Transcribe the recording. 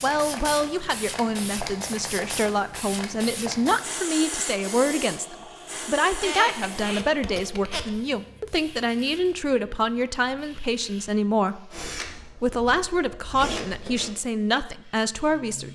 Well, you have your own methods, Mr. Sherlock Holmes, and it is not for me to say a word against them. But I think I have done a better day's work than you. I don't think that I need intrude upon your time and patience anymore. With a last word of caution that he should say nothing as to our research,